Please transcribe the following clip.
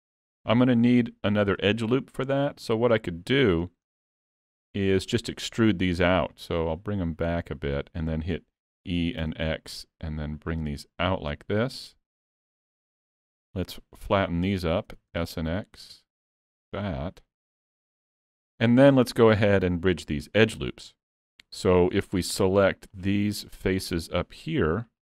I'm going to need another edge loop for that. So what I could do is just extrude these out. So I'll bring them back a bit and then hit E and X and then bring these out like this. Let's flatten these up, S and X, that. And then let's go ahead and bridge these edge loops. So if we select these faces up here,